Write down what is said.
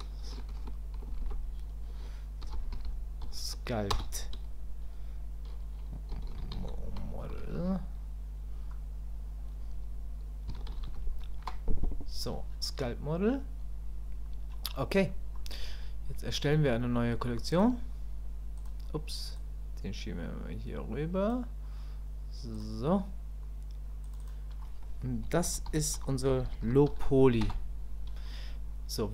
Sculpt model. So, Sculpt Model. Okay. Jetzt erstellen wir eine neue Kollektion. Ups. Den schieben wir hier rüber. So. Und das ist unser Low Poly. So,